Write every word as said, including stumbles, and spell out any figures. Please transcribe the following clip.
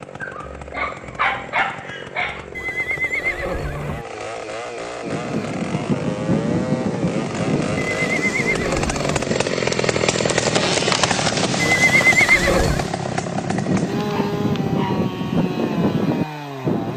(no speech)